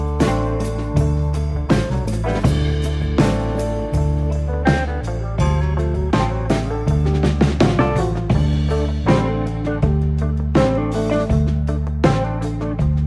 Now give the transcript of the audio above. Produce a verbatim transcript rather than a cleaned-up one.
(no speech)